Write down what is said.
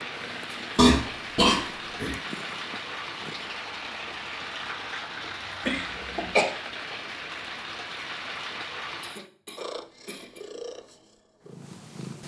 (no speech)